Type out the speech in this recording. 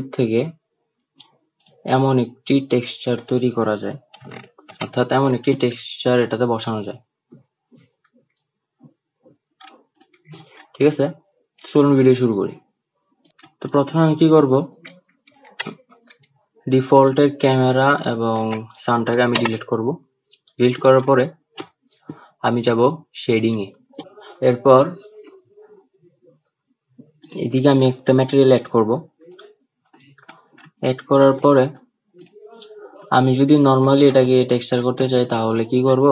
থেকে এমন একটি টেক্সচার তৈরি করা যায়, অর্থাৎ এমন একটি টেক্সচার এটাতে বসানো যায়। ঠিক আছে, চলুন ভিডিও শুরু করি। তো প্রথমে আমি কি করব, ডিফল্টের ক্যামেরা এবং সানটাকে আমি ডিলিট করব। ডিলিট করার পরে আমি যাব শেডিং এ। এরপর এদিকে আমি একটা ম্যাটেরিয়াল অ্যাড করব। অ্যাড করার পরে আমি যদি নর্মালি এটাকে টেক্সচার করতে চাই তাহলে কি করব,